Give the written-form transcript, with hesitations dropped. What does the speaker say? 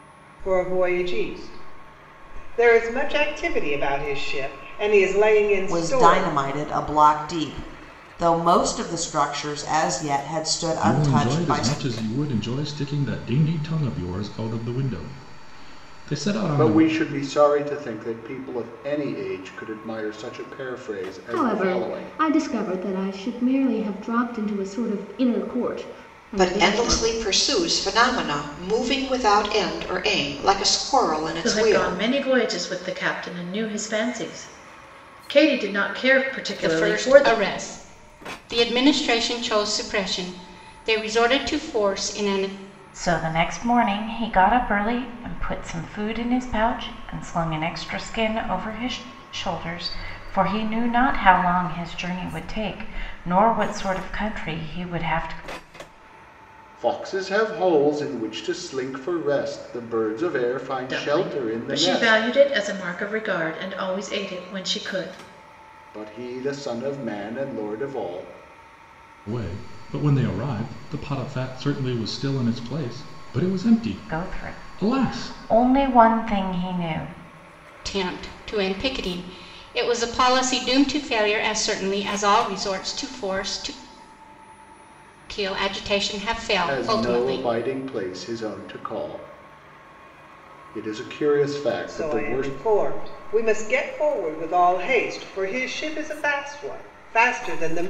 for a voyage east. There is much activity about his ship, and he is laying in was dynamited a block deep, though most of the structures as yet had stood untouched by... as much as you would enjoy sticking that dainty tongue of yours out of the window. They set out on... But we should be sorry to think that people of any age could admire such a paraphrase as the following. I discovered that I should merely have dropped into a sort of inner court. But endlessly pursues phenomena, moving without end or aim, like a squirrel in its wheel. Phil had gone many voyages with the captain and knew his fancies. Katie did not care particularly for the arrest. The administration chose suppression. They resorted to force in an... So the next morning he got up early and put some food in his pouch and slung an extra skin over his shoulders, for he knew not how long his journey would take, nor what sort of country he would have to... Foxes have holes in which to slink for rest. The birds of air find shelter in the nest. But she valued it as a mark of regard, and always ate it when she could. But he, the Son of Man and Lord of all... But when they arrived, the pot of fat certainly was still in its place, but it was empty. Go through. Alas! Only one thing he knew. Attempt to end picketing. It was a policy doomed to failure as certainly as all resorts to force to kill agitation have failed ultimately. No abiding place his own to call. It is a curious fact that the worst... We must get forward with all haste, for his ship is a fast one, faster than the...